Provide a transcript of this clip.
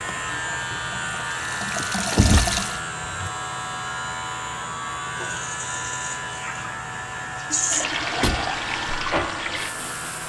(no speech)